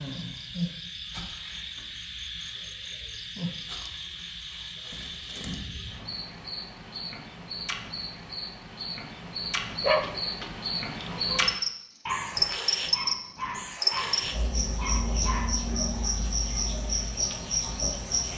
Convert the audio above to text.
Mm.